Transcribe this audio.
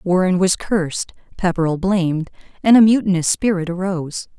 Warren was cursed, Pepperrell blamed, and a mutinous spirit arose.